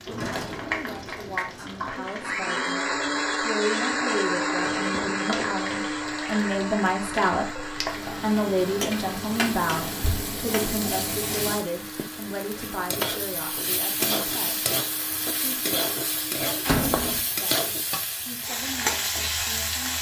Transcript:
Watching Alice Garden, Rowena created one alley, and made the mice gallop, and the ladies and gentlemen bow, till the princess was delighted, and ready to buy the curiosity as he said. He said,